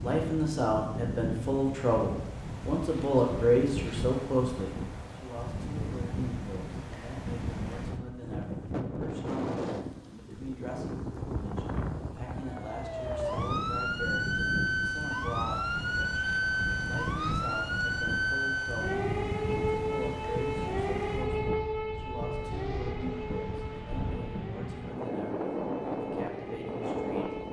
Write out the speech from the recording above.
Life in the South had been full of trouble. Once a bullet grazed her so closely, she lost 2 of her pupils, and more timid than ever. First on between dressing and packing that last year's slow dry berry, the summer brought. Life in the South had been full of trouble. Once a bullet grazed her so closely, she lost 2 of her pupils, and more timid than ever. The captivating street